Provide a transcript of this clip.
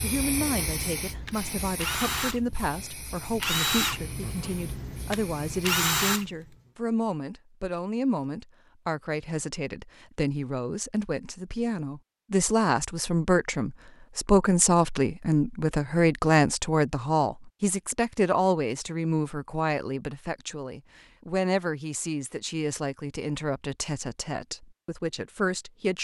The human mind, I take it, must have either comfort in the past or hope in the future, he continued. Otherwise it is in danger. For a moment, but only a moment, Arkwright hesitated. Then he rose and went to the piano. This last was from Bertram, spoken softly and with a hurried glance toward the hall. He's expected always to remove her quietly but effectually, whenever he sees that she is likely to interrupt a tete-a-tete, with which at first he had